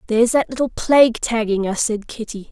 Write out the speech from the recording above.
"There's that little plague tagging us," said Kitty.